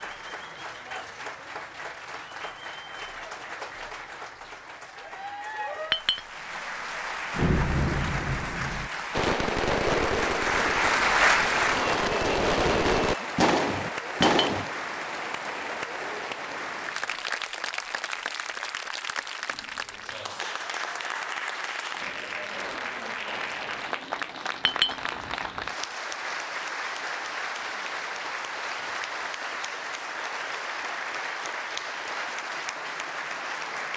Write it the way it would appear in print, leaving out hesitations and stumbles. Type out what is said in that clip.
(no speech)